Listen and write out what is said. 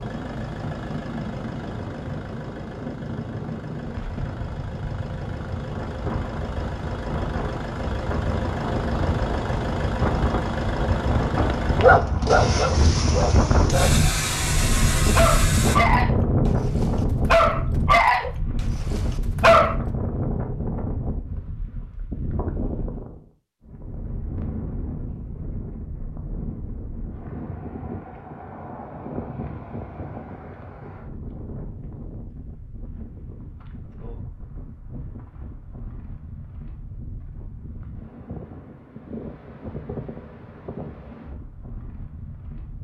(no speech)